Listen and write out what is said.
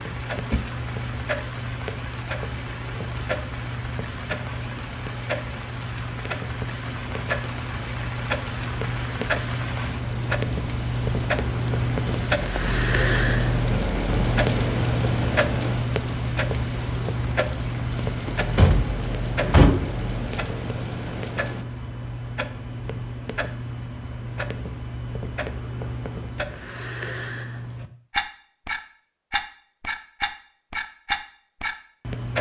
(no speech)